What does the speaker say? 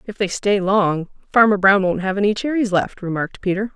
"If they stay long, Farmer Brown won't have any cherries left," remarked Peter.